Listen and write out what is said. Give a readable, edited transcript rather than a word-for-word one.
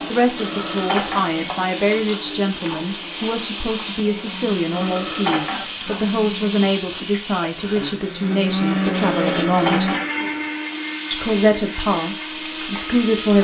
The rest of the floor was hired by a very rich gentleman who was supposed to be a Sicilian or Maltese, but the host was unable to decide to which of the two nations the traveller belonged. Cosette had passed, excluded for her